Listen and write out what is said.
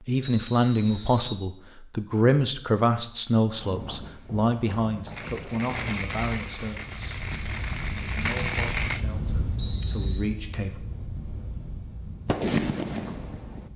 Even if landing were possible, the grimmest crevassed snow slopes lie behind to cut one off from the barrier surface. There's no point for shelter until we reach Cape